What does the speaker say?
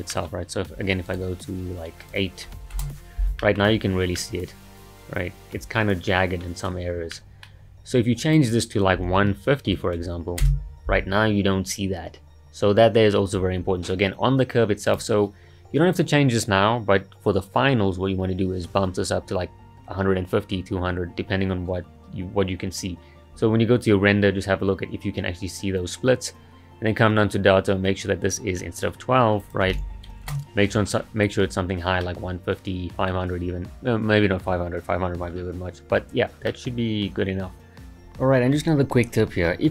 itself, right? So if I go to like 8, right now you can really see it, right? It's kind of jagged in some areas. So if you change this to like 150, for example, right now you don't see that. So that there is also very important. So again, on the curve itself, so you don't have to change this now, but for the finals, what you want to do is bump this up to like 150, 200, depending on what you can see. So when you go to your render, just have a look at if you can actually see those splits, and then come down to data, make sure that this is, instead of 12, right, make sure it's something high, like 150, 500 even, maybe not 500 might be a bit much, but yeah, that should be good enough. Alright, and just another quick tip here.